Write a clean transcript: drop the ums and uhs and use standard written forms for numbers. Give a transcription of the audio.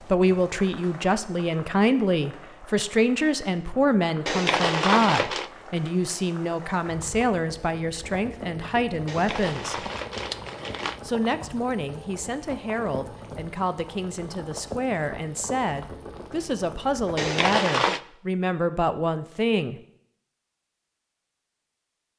but we will treat you justly and kindly, for strangers and poor men come from God, and you seem no common sailors by your strength and height and weapons." So next morning he sent a herald and called the kings into the square and said, "This is a puzzling matter. Remember but one thing.